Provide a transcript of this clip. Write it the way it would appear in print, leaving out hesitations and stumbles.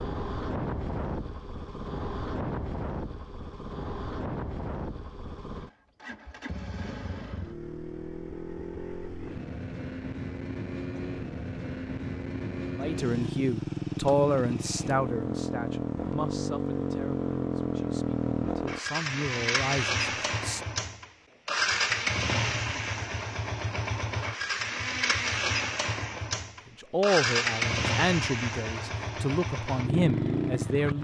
Lighter in hue, taller and stouter in stature, must suffer the terrible ills which you speak of until some hero arises. All her allies and tributaries to look upon him as their